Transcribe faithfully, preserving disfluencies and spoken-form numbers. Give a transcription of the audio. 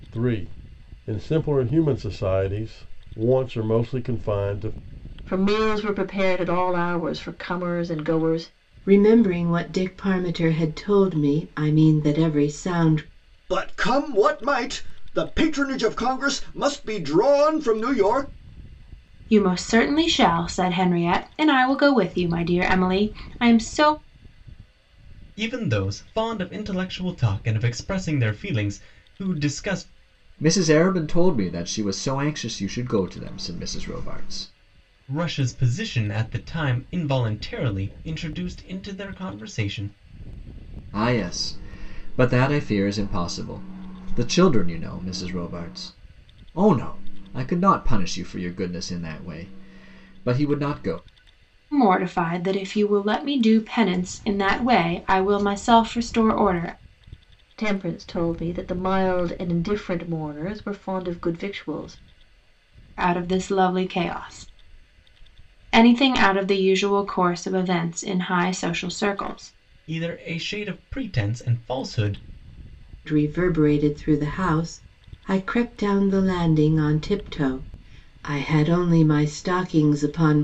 Three, in simpler human societies, wants are mostly confined to For meals were prepared at all hours for comers and goers. Remembering what Dick Parmiter had told me, I mean that every sound But come what might, the patronage of Congress must be drawn from New York. You most certainly shall, said Henriette, and I will go with you, my dear Emily. I am so Even those fond of intellectual talk and of expressing their feelings, who discuss Missus Arabin told me that she was so anxious you should go to them, said Missus Robarts. Russia's position at the time involuntarily introduced into their conversation. Ah, yes. But that, I fear, is impossible. The children, you know, Missus Robarts. Oh, no. I could not punish you for your goodness in that way. But he would not go. Mortified that if you will let me do penance in that way, I will myself restore order. Temperance told me that the mild and indifferent mourners were fond of good victuals. Out of this lovely chaos. Anything out of the usual course of events in high social circles. Either a shade of pretense and falsehood reverberated through the house. I crept down the landing on tiptoe. I had only my stockings upon